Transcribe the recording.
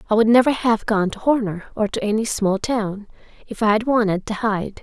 I would never have gone to Horner or to any small town if I had wanted to hide.